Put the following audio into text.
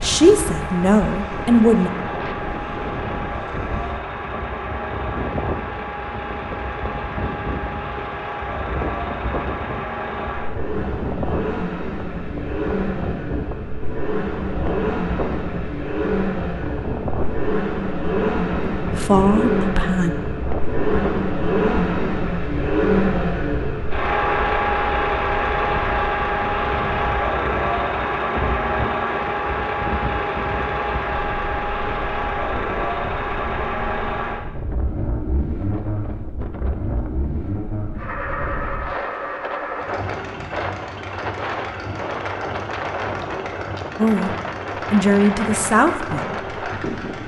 She said no and would not. Fall upon. Or a journey to the south wind.